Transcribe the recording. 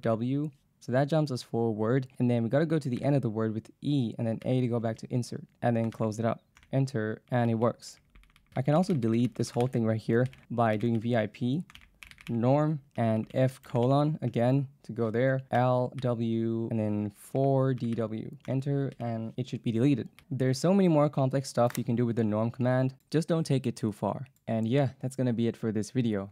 W. So that jumps us forward. And then we got to go to the end of the word with E and then A to go back to insert and then close it up. Enter, and it works. I can also delete this whole thing right here by doing VIP, norm, and F colon again to go there, L, W, and then 4DW. Enter, and it should be deleted. There's so many more complex stuff you can do with the norm command. Just don't take it too far. And yeah, that's gonna be it for this video.